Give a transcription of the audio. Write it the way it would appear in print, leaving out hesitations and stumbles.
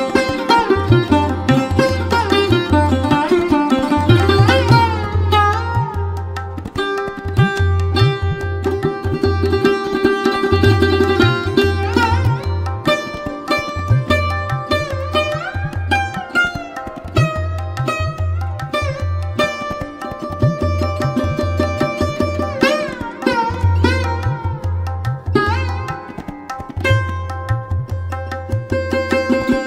(no speech)